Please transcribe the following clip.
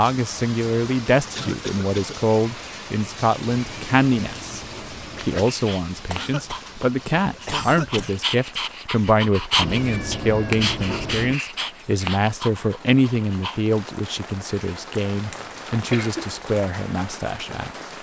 dog is singularly destitute in what is called in Scotland candiness. He also wants patience, but the cat, armed with this gift, combined with cunning and skill gained from experience, is master for anything in the field which she considers game, and chooses to square her moustache at.